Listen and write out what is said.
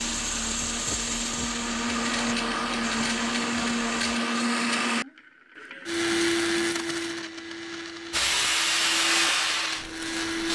(no speech)